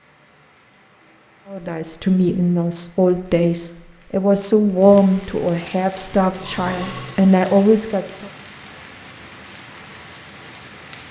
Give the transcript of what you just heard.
Paradise to me in those old days. It was so warm to a half-starved child, and I always got so